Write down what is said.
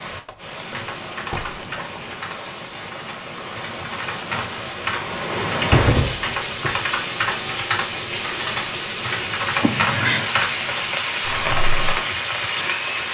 (no speech)